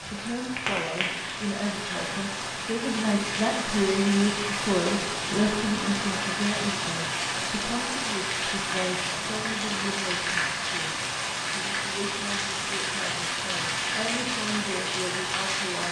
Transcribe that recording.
The term follow in advertising recognize that period in which the soil resting in front of their influence. The cost of which is very strongly relation to the original and the foreign world will be also